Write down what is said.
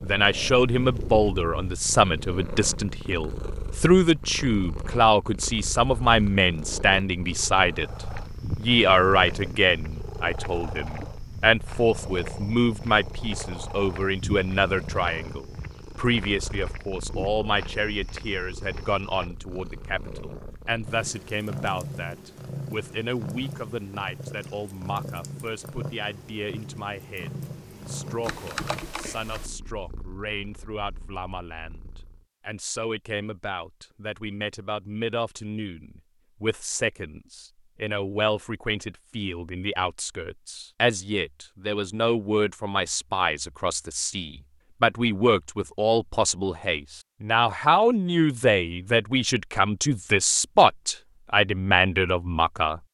Then I showed him a boulder on the summit of a distant hill. Through the tube, Clow could see some of my men standing beside it. "Ye are right again," I told him, and forthwith moved my pieces over into another triangle. Previously, of course, all my charioteers had gone on toward the capital, and thus it came about that, within a week of the night that old Maka first put the idea into my head, Strawkor, son of Strok, reigned throughout Vlamaland. And so it came about that we met about mid-afternoon, with seconds, in a well-frequented field in the outskirts. As yet, there was no word from my spies across the sea, but we worked with all possible haste. Now how knew they that we should come to this spot? I demanded of Maka.